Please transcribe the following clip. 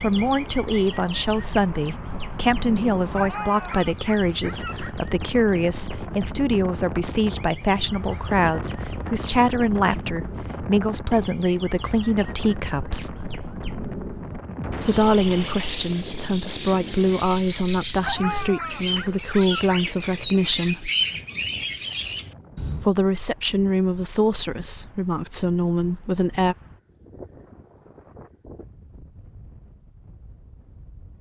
From morn till eve on show Sunday, Campden Hill is always blocked by the carriages of the curious, and studios are besieged by fashionable crowds whose chatter and laughter mingles pleasantly with the clinking of teacups. The darling in question turned his bright blue eyes on that dashing street singer with a cool glance of recognition. "For the reception room of the Sorceress," remarked Sir Norman, with an air